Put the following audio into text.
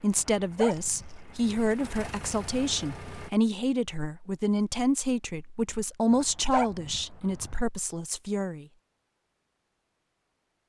Instead of this, he heard of her exaltation, and he hated her with an intense hatred which was almost childish in its purposeless fury.